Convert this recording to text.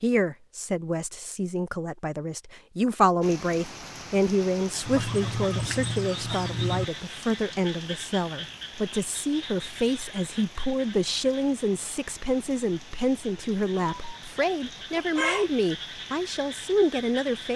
"Here," said West, seizing Colette by the wrist. "You follow me, Braith." And he ran swiftly toward a circular spot of light at the further end of the cellar. But to see her face as he poured the shillings and sixpences and pence into her lap. "Afraid? Never mind me. I shall soon get another